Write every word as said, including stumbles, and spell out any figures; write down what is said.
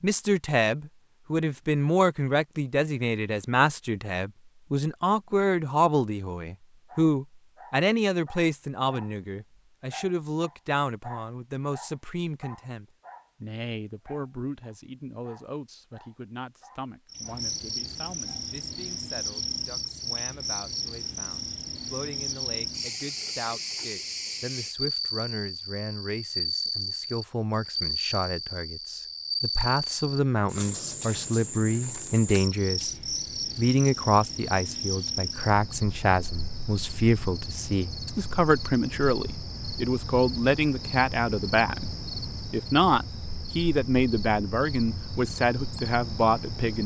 Mister Tebb, who would have been more correctly designated as Master Tebb, was an awkward hobbledehoy, who, at any other place than Ahmednugger, I should have looked down upon with the most supreme contempt. Nay, the poor brute has eaten all his oats, but he could not stomach one of Gibby's salmon. This being settled, the duck swam about till they found, floating in the lake, a good stout fish. Then the swift runners ran races, and the skillful marksmen shot at targets. The paths of the mountains are slippery and dangerous. Leading across the ice fields by cracks and chasms was fearful to see. This was covered prematurely. It was called letting the cat out of the bag. If not, he that made the bad bargain was said to have bought a pig in